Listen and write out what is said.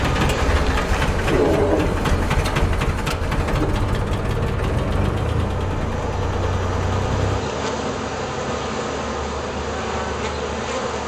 (no speech)